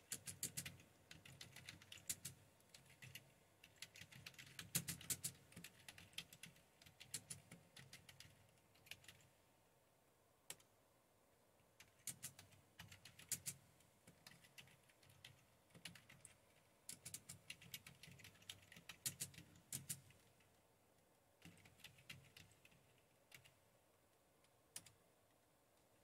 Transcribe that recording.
(no speech)